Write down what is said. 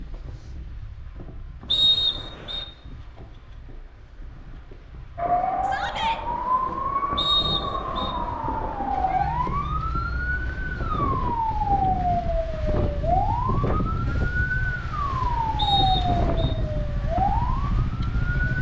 (no speech)